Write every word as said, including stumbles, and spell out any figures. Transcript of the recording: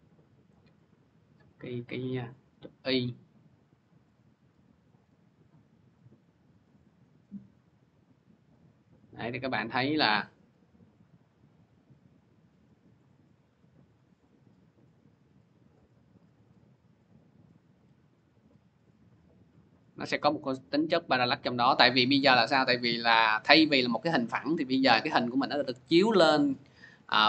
cái cái chữ y đấy, thì các bạn thấy là nó sẽ có một tính chất parallax trong đó. Tại vì bây giờ là sao? Tại vì là thay vì là một cái hình phẳng thì bây giờ cái hình của mình nó được chiếu lên